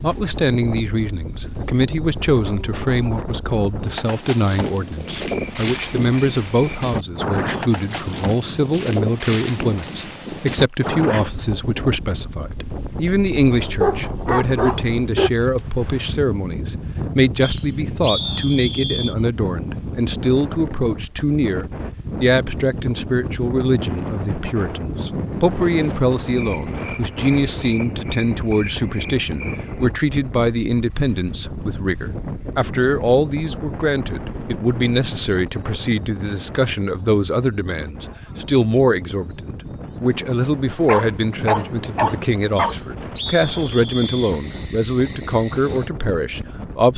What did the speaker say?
Notwithstanding these reasonings, a committee was chosen to frame what was called the Self-Denying Ordinance, by which the members of both houses were excluded from all civil and military employments, except a few offices which were specified. Even the English Church, though it had retained a share of popish ceremonies, may justly be thought too naked and unadorned, and still to approach too near the abstract and spiritual religion of the Puritans. Popery and prelacy alone, whose genius seemed to tend towards superstition, were treated by the Independents with rigor. After all these were granted, it would be necessary to proceed to the discussion of those other demands, still more exorbitant, which a little before had been transmitted to the king at Oxford. Newcastle's regiment alone, resolute to conquer or to perish,